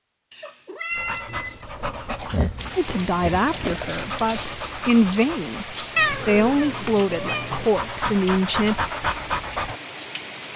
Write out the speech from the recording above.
To dive after her, but in vain. They only floated like corks in the enchantment.